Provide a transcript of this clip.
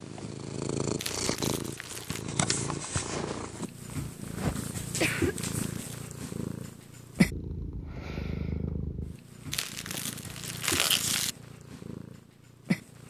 (no speech)